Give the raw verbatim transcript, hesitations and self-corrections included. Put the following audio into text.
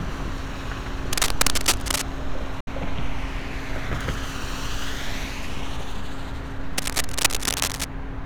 (no speech)